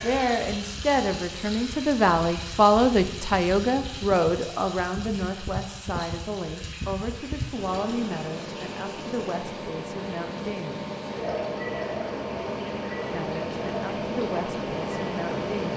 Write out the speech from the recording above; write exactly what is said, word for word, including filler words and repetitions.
There, instead of returning to the valley, follow the Tioga Road around the northwest side of the lake, over to the Tuolumne Meadows, and up to the west base of Mount Damon. Meadows and up to the west base of Mount Damon.